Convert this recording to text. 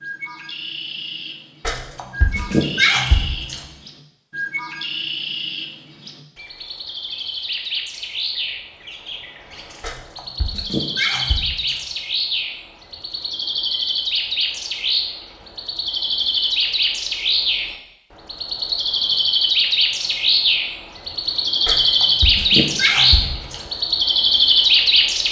(no speech)